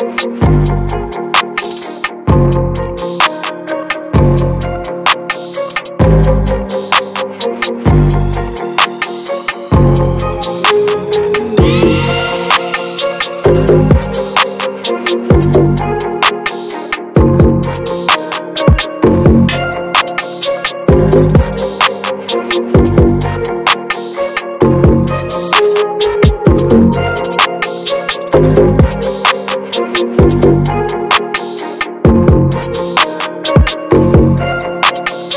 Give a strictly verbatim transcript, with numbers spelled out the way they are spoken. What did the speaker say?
(no speech)